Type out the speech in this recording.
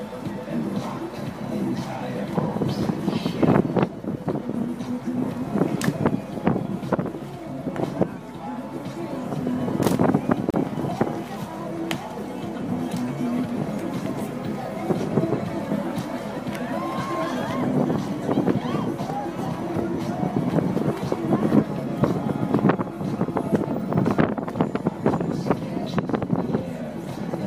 (no speech)